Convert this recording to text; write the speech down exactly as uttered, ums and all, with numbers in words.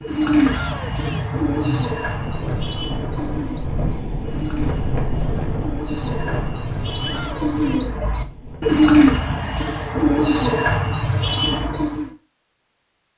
(no speech)